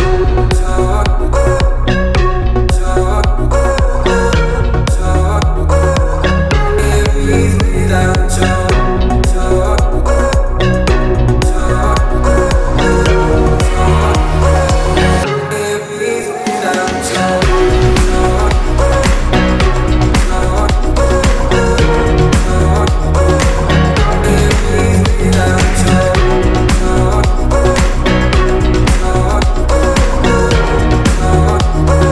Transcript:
(no speech)